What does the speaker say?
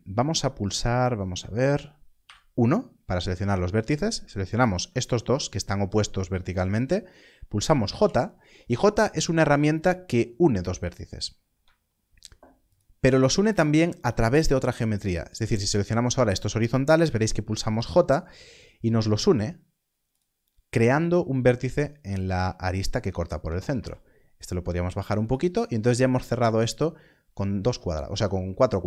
Vamos a pulsar, vamos a ver, 1 para seleccionar los vértices. Seleccionamos estos dos que están opuestos verticalmente. Pulsamos J y J es una herramienta que une dos vértices. Pero los une también a través de otra geometría. Es decir, si seleccionamos ahora estos horizontales, veréis que pulsamos J y nos los une, creando un vértice en la arista que corta por el centro. Este lo podríamos bajar un poquito y entonces ya hemos cerrado esto con 2 cuadrados, o sea, con 4 cuadrados.